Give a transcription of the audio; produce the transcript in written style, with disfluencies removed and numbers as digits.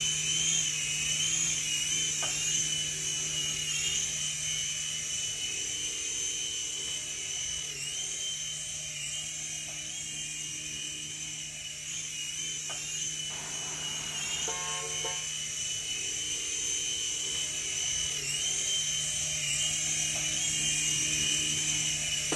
(no speech)